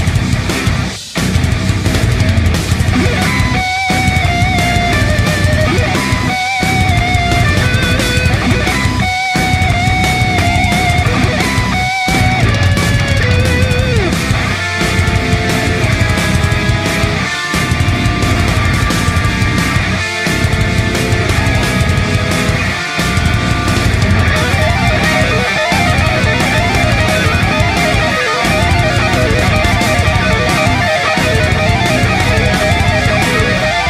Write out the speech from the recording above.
(no speech)